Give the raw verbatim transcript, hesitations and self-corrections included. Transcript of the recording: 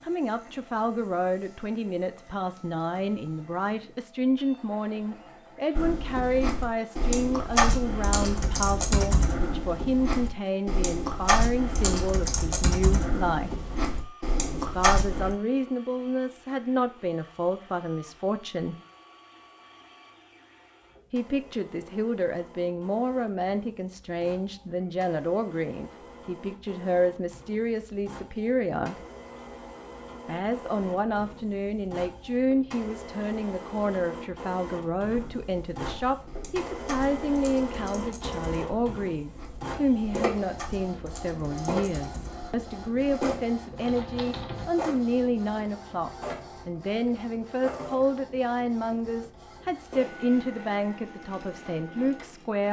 Coming up Trafalgar Road at twenty minutes past nine in the bright, astringent morning, Edwin carried by a string a little round parcel which for him contained the inspiring symbol of his new life. His father's unreasonableness had not been a fault, but a misfortune. He pictured this Hilda as being more romantic and strange than Janet Orgreave. He pictured her as mysteriously superior. As on one afternoon in late June he was turning the corner of Trafalgar Road to enter the shop, he surprisingly encountered Charlie Orgreave, whom he had not seen for several years. A most agreeable sense of energy until nearly nine o'clock, and then, having first called at the ironmonger's, had stepped into the bank at the top of Saint Luke's Square